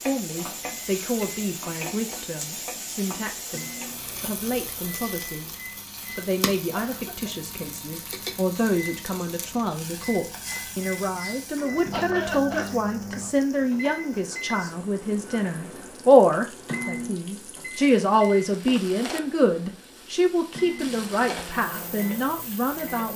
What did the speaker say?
Formerly, they caused these by a Greek term, syntaxis, but have late controversies, but they may be either fictitious cases, or those which come under trial in the courts. He arrived, and the woodcutter told his wife to send their youngest child with his dinner. For, said he, she is always obedient and good. She will keep in the right path, and not run about